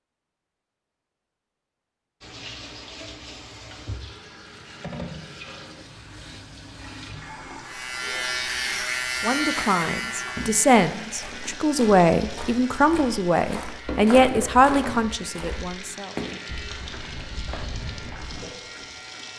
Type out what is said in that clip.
One declines, descends, trickles away, even crumbles away, and yet is hardly conscious of it oneself.